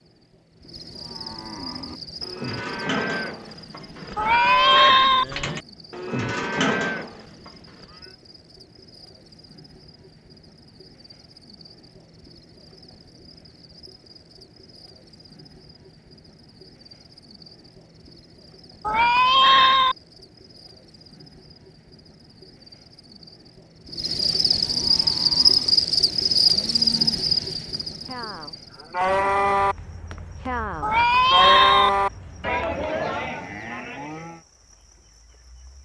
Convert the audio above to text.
Cow.